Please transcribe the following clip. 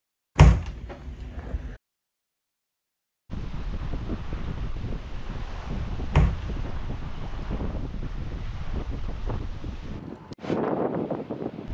(no speech)